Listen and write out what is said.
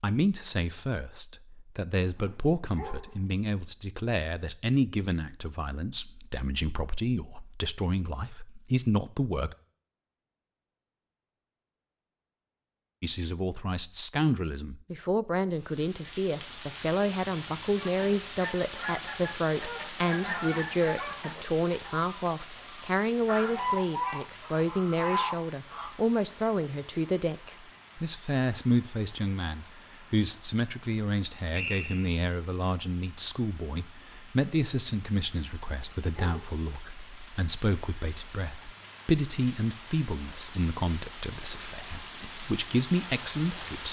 I mean to say first that there is but poor comfort in being able to declare that any given act of violence, damaging property or destroying life, is not the work of species of authorised scoundrelism. Before Brandon could interfere, the fellow had unbuckled Mary's doublet at the throat and, with a jerk, had torn it half off, carrying away the sleeve and exposing Mary's shoulder, almost throwing her to the deck. This fair, smooth-faced young man, whose symmetrically arranged hair gave him the air of a large and neat schoolboy, met the Assistant Commissioner's request with a doubtful look, and spoke with bated breath. Rapidity and feebleness in the conduct of this affair, which gives me excellent hopes